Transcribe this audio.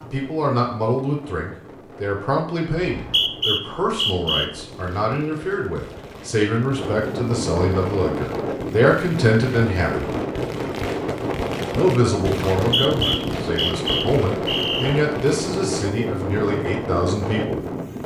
People are not muddled with drink. They are promptly paid. Their personal rights are not interfered with, save in respect to the selling of the liquor. They are contented and happy. No visible form of government, save Mr. Pullman, and yet this is a city of nearly 8,000 people.